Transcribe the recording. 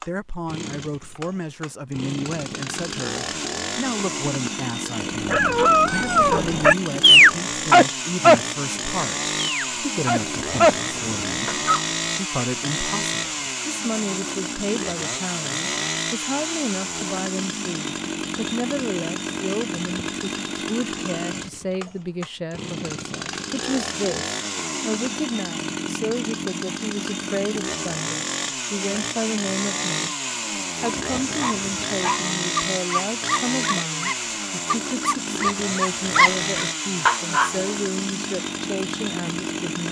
Thereupon I wrote 4 measures of a minuet and said to her, "Now look what an ass I am. I have begun a minuet and can't finish even the first part. Be good enough to finish it for me." She thought it impossible. This money, which was paid by the town, was hardly enough to buy them food, but nevertheless the old woman took good care to save the bigger share for herself. It was this: a wicked man, so wicked that he was afraid of thunder, who went by the name of Monk, had come to him and told him he would pay a large sum of money if he could succeed in making Oliver a thief and so ruin his reputation and his good name.